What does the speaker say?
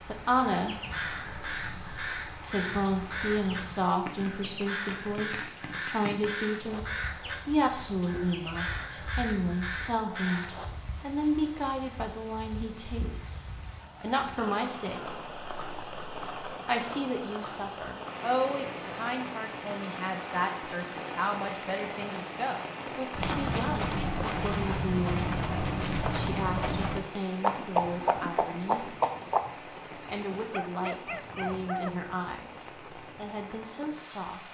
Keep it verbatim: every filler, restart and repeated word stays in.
"But Anna," said Vronsky in a soft and persuasive voice, trying to soothe her, "we absolutely must. Anyway, tell him, and then be guided by the line he takes, and not for my sake. I see that you suffer." "Oh, if the kind hearts only had fat purses, how much better things would go." "What's to be done, according to you?" she asked with the same careless irony, and a wicked light gleamed in her eyes that had been so soft